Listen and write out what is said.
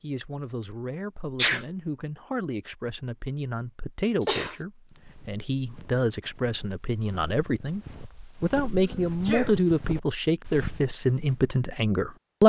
He is one of those rare public men who can hardly express an opinion on potato culture, and he does express an opinion on everything, without making a multitude of people shake their fists in impotent anger.